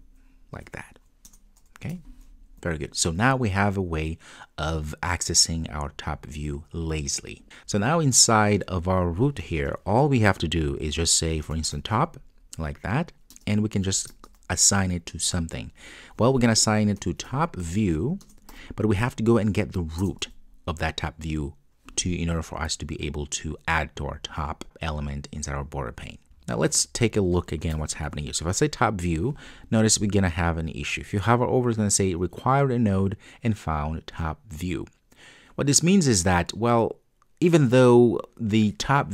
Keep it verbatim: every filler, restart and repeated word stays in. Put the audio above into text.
like that. Okay, very good. So now we have a way of accessing our top view lazily. So now inside of our root here, all we have to do is just say, for instance, top, like that, and we can just assign it to something. Well, we're going to assign it to top view, but we have to go and get the root of that top view to, in order for us to be able to add to our top element inside our border pane. Now let's take a look again what's happening here. So if I say top view, notice we're going to have an issue. If you hover over, it's going to say required a node and found top view. What this means is that, well, even though the top